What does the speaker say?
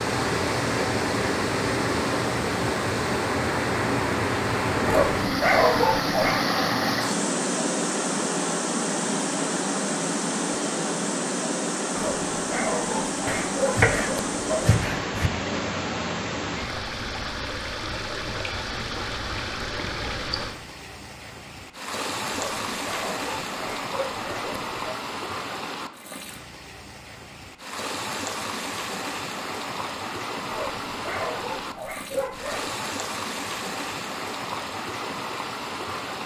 (no speech)